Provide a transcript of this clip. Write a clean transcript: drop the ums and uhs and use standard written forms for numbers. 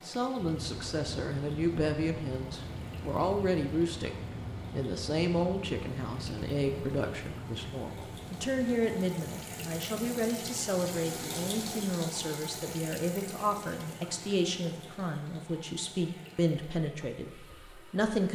Solomon's successor and a new bevy of hens were already roosting in the same old chicken house, and egg production was normal. Return here at midnight, and I shall be ready to celebrate the only funeral service that we are able to offer in expiation of the crime of which you speak. Wind penetrated. Nothing